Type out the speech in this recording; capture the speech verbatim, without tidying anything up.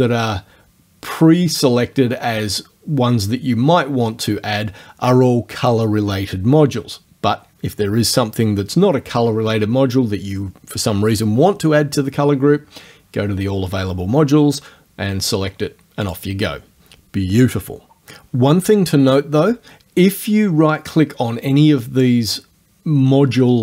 that are pre-selected as ones that you might want to add are all color related modules. But if there is something that's not a color related module that you for some reason want to add to the color group, go to the all available modules and select it and off you go. Beautiful. One thing to note though, if you right click on any of these module